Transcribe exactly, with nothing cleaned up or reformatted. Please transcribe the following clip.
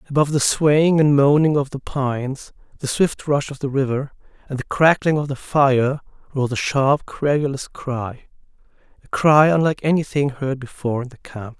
Above the swaying and moaning of the pines, the swift rush of the river, and the crackling of the fire rose a sharp, querulous cry, a cry unlike anything heard before in the camp.